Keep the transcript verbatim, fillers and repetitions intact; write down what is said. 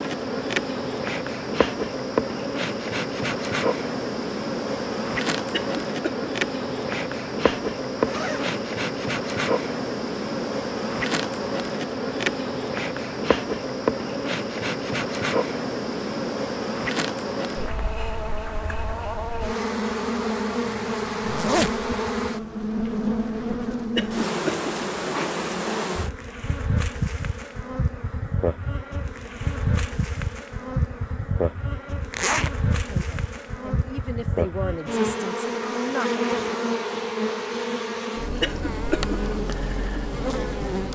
They were in existence. Not